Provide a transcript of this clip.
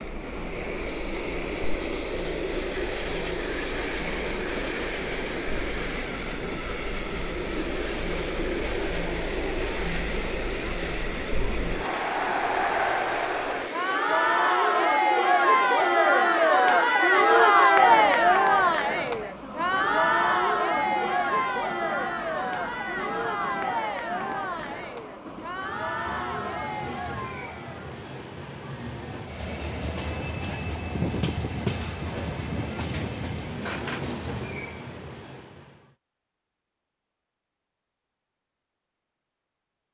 (no speech)